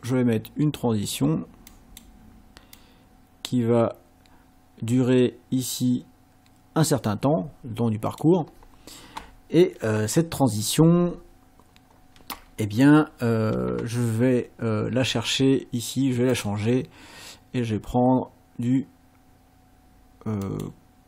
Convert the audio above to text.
je vais mettre une transition qui va durer ici un certain temps, le temps du parcours. Et cette transition, eh bien, je vais la chercher ici, je vais la changer et je vais prendre du